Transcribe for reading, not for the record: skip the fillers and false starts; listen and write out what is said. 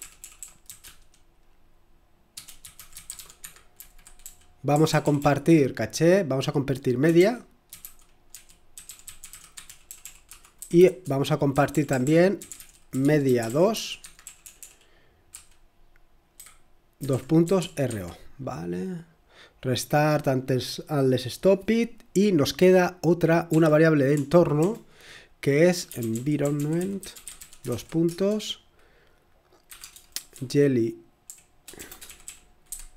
Vamos a compartir caché, vamos a compartir media. Y vamos a compartir también media 2. 2 puntos RO, ¿vale? Restart antes unless stop it. Y nos queda una variable de entorno que es environment, 2 puntos, jelly